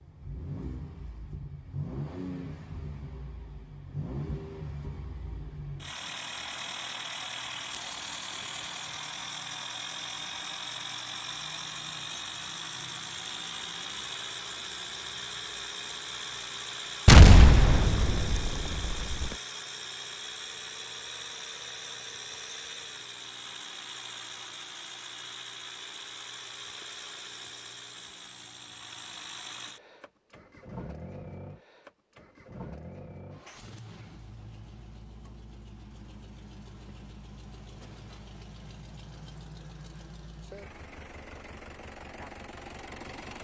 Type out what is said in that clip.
Sir.